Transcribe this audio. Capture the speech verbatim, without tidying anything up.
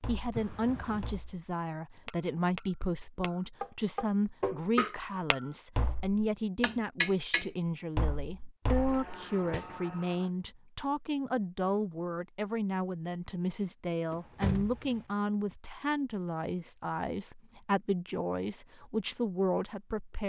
He had an unconscious desire that it might be postponed to some Greek kalends, and yet he did not wish to injure Lily. Poor curate remained, talking a dull word every now and then to Missus Dale, and looking on with tantalized eyes at the joys which the world had prepared